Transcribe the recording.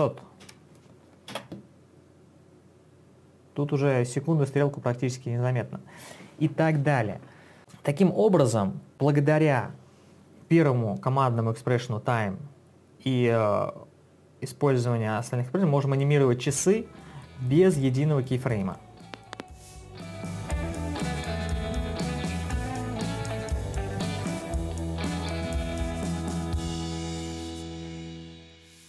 Тут уже секунду стрелку практически незаметно. И так далее. Таким образом, благодаря первому командному expression time и использованию остальных экспрессий можем анимировать часы без единого кейфрейма.